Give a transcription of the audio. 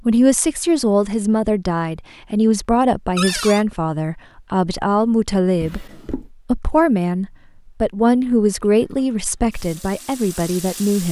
When he was 6 years old, his mother died, and he was brought up by his grandfather, Abd al-Muttalib, a poor man, but one who was greatly respected by everybody that knew him.